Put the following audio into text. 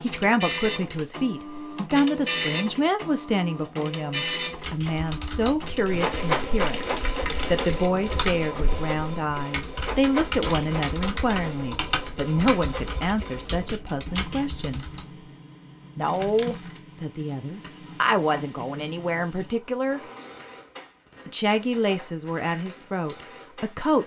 He scrambled quickly to his feet and found that a strange man was standing before him, a man so curious in appearance that the boy stared with round eyes. They looked at one another inquiringly, but no one could answer such a puzzling question. "No," said the other, "I wasn't going anywhere in particular." Shaggy laces were at his throat, a coat